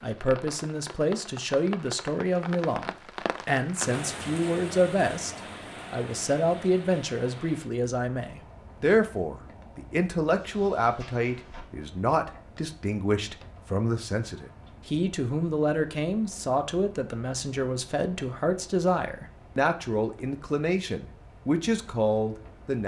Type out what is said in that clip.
I purpose in this place to show you the story of Milan, and since few words are best, I will set out the adventure as briefly as I may. Therefore, the intellectual appetite is not distinguished from the sensitive. He to whom the letter came saw to it that the messenger was fed to heart's desire, natural inclination, which is called the